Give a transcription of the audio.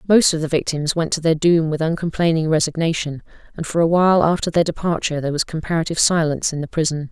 Most of the victims went to their doom with uncomplaining resignation, and for a while after their departure there was comparative silence in the prison.